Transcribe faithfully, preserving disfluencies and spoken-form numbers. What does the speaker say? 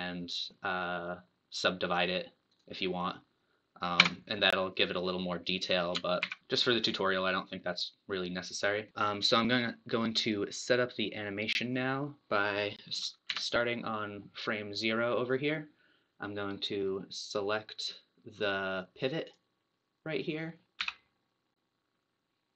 and uh, subdivide it if you want, um, and that'll give it a little more detail, but just for the tutorial I don't think that's really necessary. Um, so I'm going, going to set up the animation now by starting on frame zero over here. I'm going to select the pivot right here,